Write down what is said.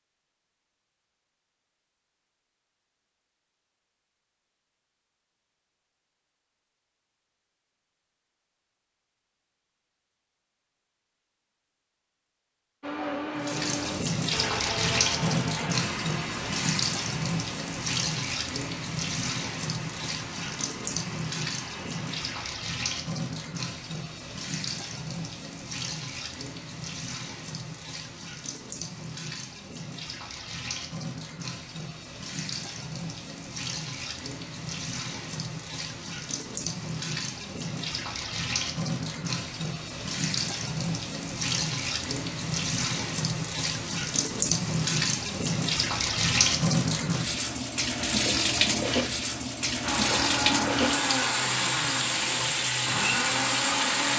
(no speech)